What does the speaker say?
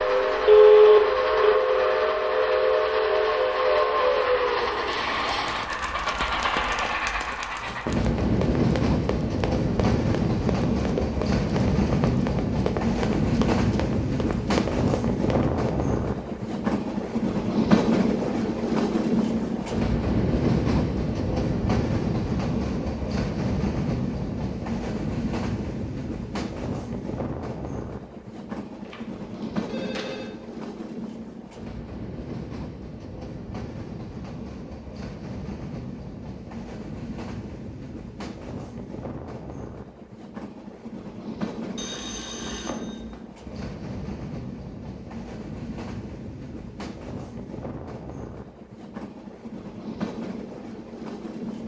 (no speech)